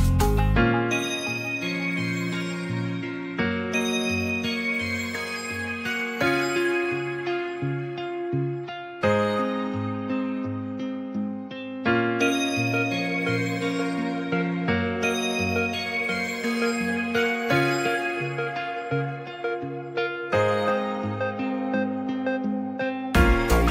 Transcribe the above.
(no speech)